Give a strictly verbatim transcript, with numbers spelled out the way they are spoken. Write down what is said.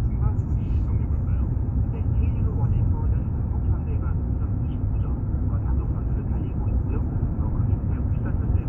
(no speech)